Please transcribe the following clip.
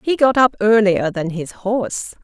He got up earlier than his horse.